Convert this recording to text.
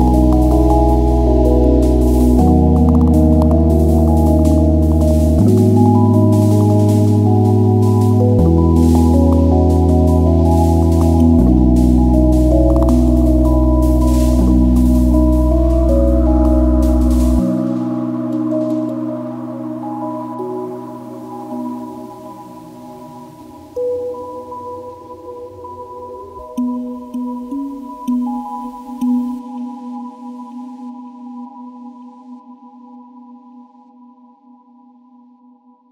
(no speech)